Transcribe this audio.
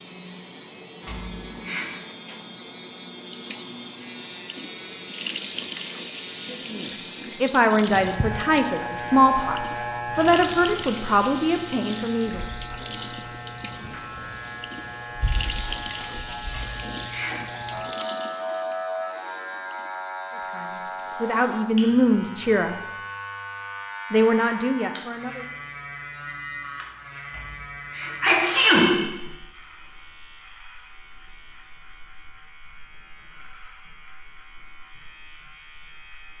If I were indicted for typhus or smallpox, but that a verdict would probably be obtained for measles. Come, without even the moon to cheer us. They were not due yet for another.